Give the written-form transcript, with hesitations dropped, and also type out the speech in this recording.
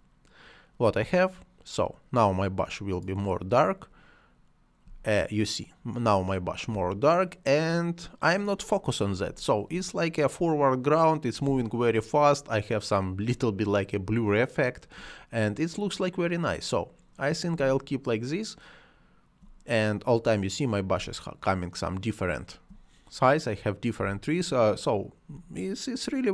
what I have. So now my brush will be more dark. You see, now my brush more dark, and I'm not focused on that. So it's like a forward ground, it's moving very fast. I have some little bit like a blur effect, and it looks like very nice. So I think I'll keep like this, and all time you see my brush is coming some different size. I have different trees, so it's really